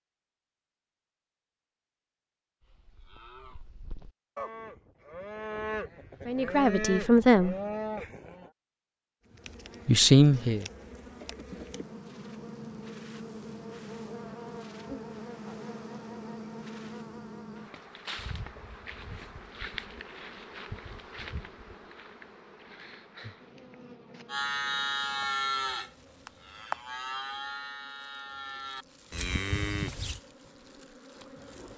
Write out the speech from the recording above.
Any gravity from them? You seem here.